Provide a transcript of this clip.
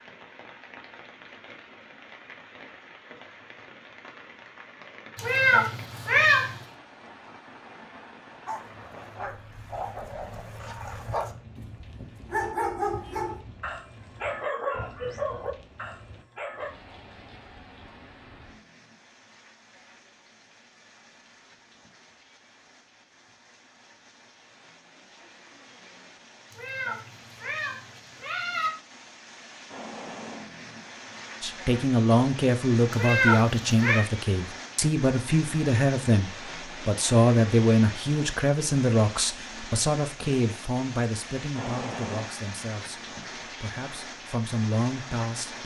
Taking a long, careful look about the outer chamber of the cave, see but a few feet ahead of them, but saw that they were in a huge crevice in the rocks, a sort of cave formed by the splitting apart of the rocks themselves, perhaps from some long past